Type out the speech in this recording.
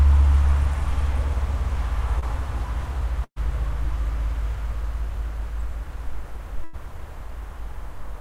(no speech)